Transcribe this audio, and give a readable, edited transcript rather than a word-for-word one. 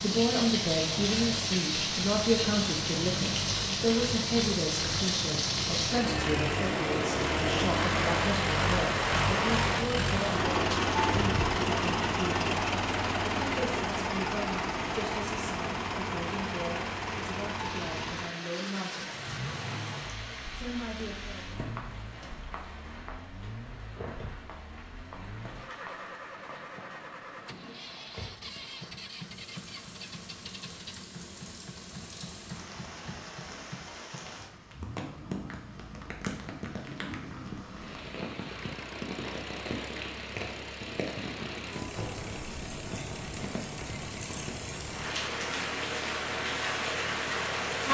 The boy on the bed, even asleep, could not be accounted good-looking. There was a heaviness, capriciousness, obscenity that echoed the shock of that western world, but whose whole body breathed the deep beauty. The convalescent lay dying just as he saw the golden boy drop dead on that lone mountaintop. Then, my dear friend,